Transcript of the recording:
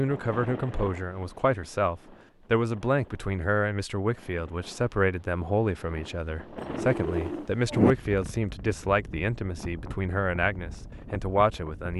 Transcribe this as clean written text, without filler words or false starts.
soon recovered her composure and was quite herself. There was a blank between her and Mr. Wickfield which separated them wholly from each other. Secondly, that Mr. Wickfield seemed to dislike the intimacy between her and Agnes, and to watch it with uneasiness.